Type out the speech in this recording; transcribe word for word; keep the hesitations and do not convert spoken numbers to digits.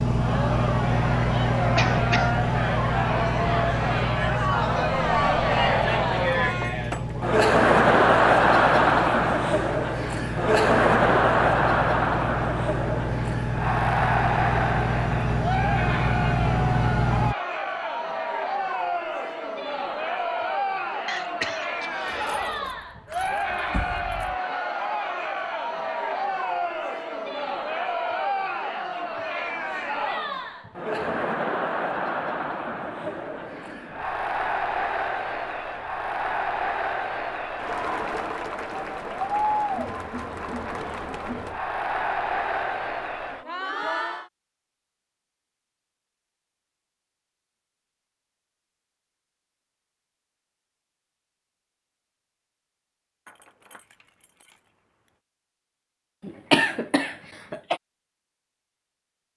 (no speech)